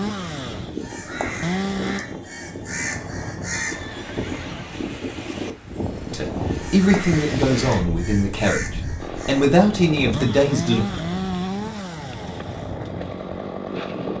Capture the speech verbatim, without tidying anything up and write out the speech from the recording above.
Everything that goes on within the carriage, and without any of the dazed